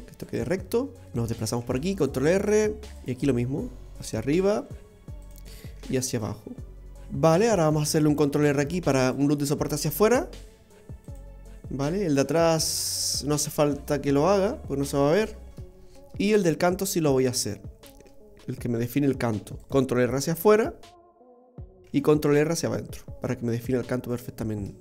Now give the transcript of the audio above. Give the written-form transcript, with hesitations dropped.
Que esto quede recto. Nos desplazamos por aquí, control R. Y aquí lo mismo, hacia arriba y hacia abajo. Vale, ahora vamos a hacerle un control R aquí para un loop de soporte hacia afuera. Vale, el de atrás no hace falta que lo haga, pues no se va a ver. Y el del canto sí lo voy a hacer. El que me define el canto. Control R hacia afuera y control R hacia adentro, para que me defina el canto perfectamente.